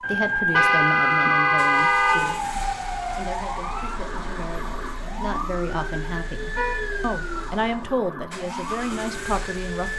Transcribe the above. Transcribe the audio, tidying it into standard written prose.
They had produced their Mad Men and Villains too, and there had been frequent intermarriages, not very often happy. Oh, and I am told that he has a very nice property in Rough